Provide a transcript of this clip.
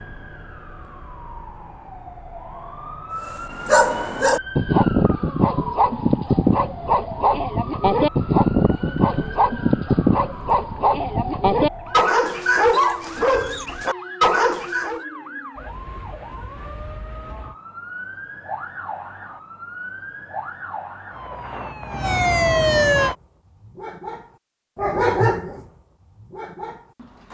(no speech)